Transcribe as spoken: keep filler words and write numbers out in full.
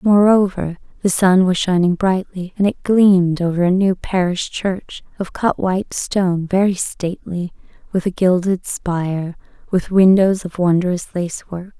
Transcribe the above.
Moreover, the sun was shining brightly, and it gleamed over a new parish church of cut white stone, very stately, with a gilded spire, with windows of wondrous lacework.